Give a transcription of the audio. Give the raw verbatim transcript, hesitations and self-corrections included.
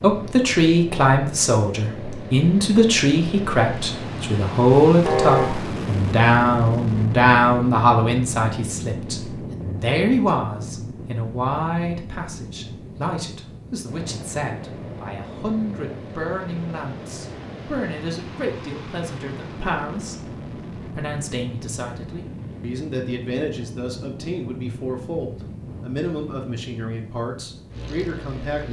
Up the tree climbed the soldier, into the tree he crept, through the hole at the top, and down, down the hollow inside he slipped. And there he was, in a wide passage, lighted, as the witch had said, by a hundred burning lamps. Burning is a great deal pleasanter than Paris, pronounced Amy decidedly. Reason that the advantages thus obtained would be fourfold. A minimum of machinery and parts, greater compactness